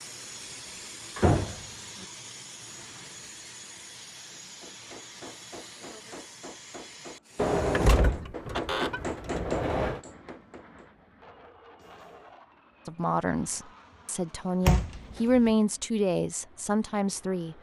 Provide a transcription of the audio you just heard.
Of moderns, said Tonya. He remains 2 days, sometimes 3.